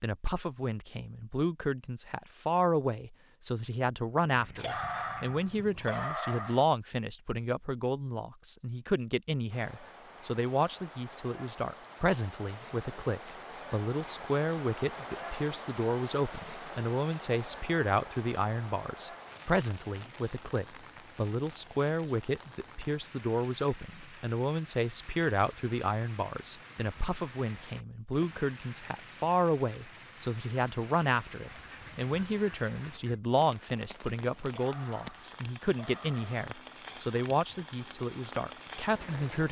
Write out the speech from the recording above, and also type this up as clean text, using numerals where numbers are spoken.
Then a puff of wind came and blew Curdken's hat far away, so that he had to run after her. And when he returned, she had long finished putting up her golden locks, and he couldn't get any hair. So they watched the geese till it was dark. Presently, with a click, the little square wicket that pierced the door was opened, and a woman's face peered out through the iron bars. Presently, with a click, the little square wicket that pierced the door was opened, and a woman's face peered out through the iron bars. Then a puff of wind came and blew Curdken's hat far away, so that he had to run after it. And when he returned, she had long finished putting up her golden locks, and he couldn't get any hair. So they watched the geese till it was dark. Catherine had heard